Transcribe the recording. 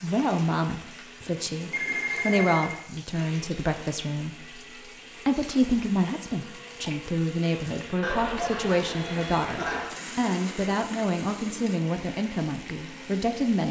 "Well, ma'am," said she, when they were all returned to the breakfast room, "and what do you think of my husband?" searching through the neighbourhood for a proper situation for her daughter, and, without knowing or conceiving what their income might be, rejected many.